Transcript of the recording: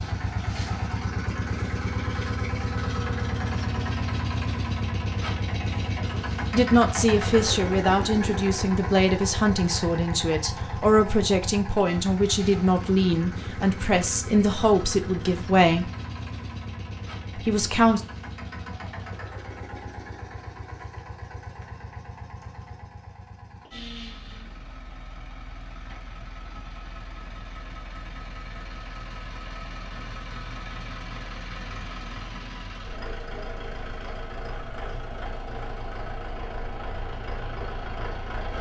Did not see a fissure without introducing the blade of his hunting sword into it, or a projecting point on which he did not lean and press in the hopes it would give way. He was